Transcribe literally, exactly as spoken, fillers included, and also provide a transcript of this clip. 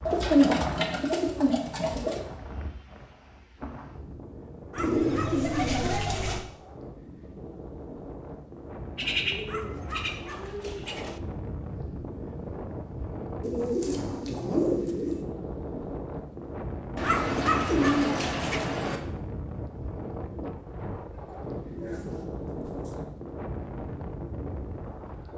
(no speech)